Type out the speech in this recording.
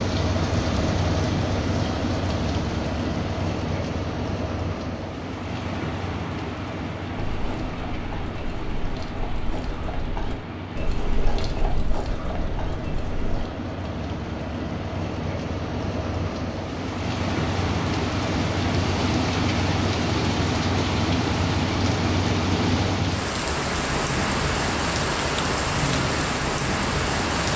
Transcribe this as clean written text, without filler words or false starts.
(no speech)